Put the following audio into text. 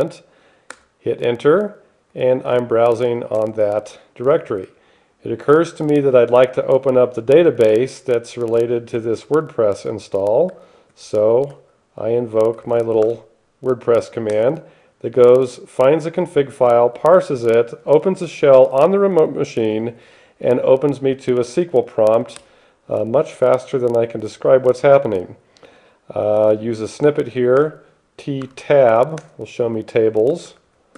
hit enter, and I'm browsing on that directory. It occurs to me that I'd like to open up the database that's related to this WordPress install, so I invoke my little WordPress command that goes, finds a config file, parses it, opens a shell on the remote machine, and opens me to a SQL prompt much faster than I can describe what's happening. Use a snippet here, T-tab will show me tables.